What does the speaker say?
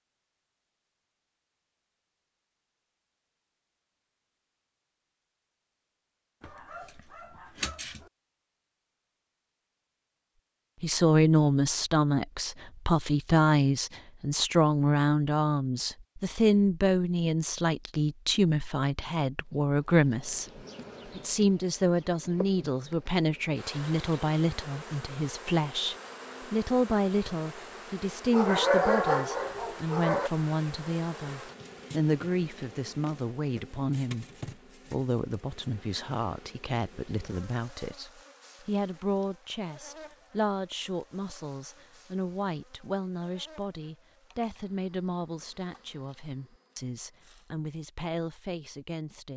He saw enormous stomachs, puffy thighs, and strong round arms. The thin, bony, and slightly tumefied head wore a grimace. It seemed as though a dozen needles were penetrating little by little into his flesh. Little by little he distinguished the bodies and went from one to the other. Then the grief of this mother weighed upon him, although at the bottom of his heart he cared but little about it. He had a broad chest, large short muscles, and a white, well-nourished body. Death had made a marble statue of him, and with his pale face against it,